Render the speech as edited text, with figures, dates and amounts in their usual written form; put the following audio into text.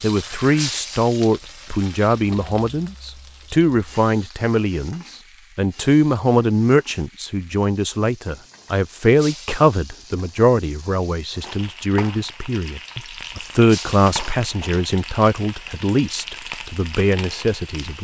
There were 3 stalwart Punjabi Mohammedans, 2 refined Tamilians, and 2 Mohammedan merchants who joined us later. I have fairly covered the majority of railway systems during this period. A third-class passenger is entitled, at least, to the bare necessities of